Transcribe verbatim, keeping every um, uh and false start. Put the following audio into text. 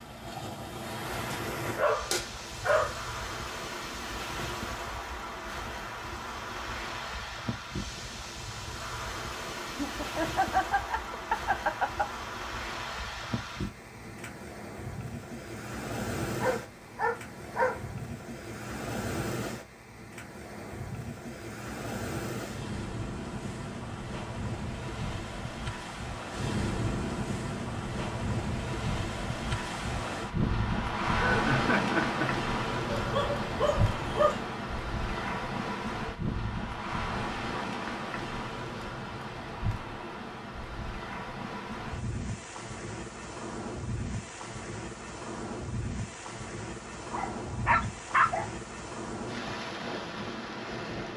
(no speech)